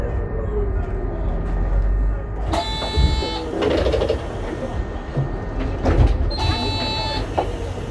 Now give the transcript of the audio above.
(no speech)